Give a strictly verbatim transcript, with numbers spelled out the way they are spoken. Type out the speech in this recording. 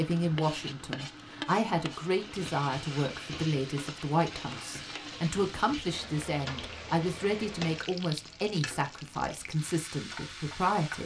Living in Washington, I had a great desire to work for the ladies of the White House, and to accomplish this end, I was ready to make almost any sacrifice consistent with propriety.